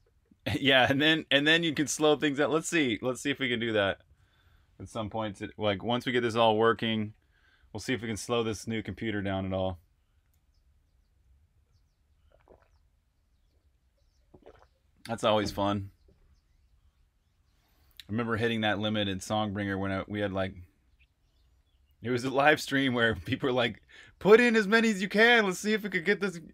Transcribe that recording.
Yeah, and then you can slow things out. Let's see if we can do that at some point. Like once we get this all working, we'll see if we can slow this new computer down at all. That's always fun. I remember hitting that limit in Songbringer when we had like, it was a live stream where people were like, put in as many as you can. Let's see if we could get this